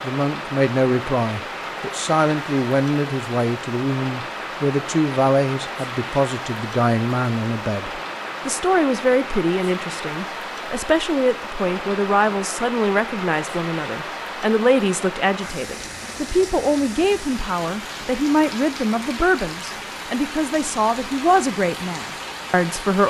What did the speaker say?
The monk made no reply, but silently wended his way to the room where the 2 valets had deposited the dying man on a bed. The story was very pretty and interesting, especially at the point where the rivals suddenly recognized one another, and the ladies looked agitated. The people only gave him power that he might rid them of the Bourbons, and because they saw that he was a great man. For her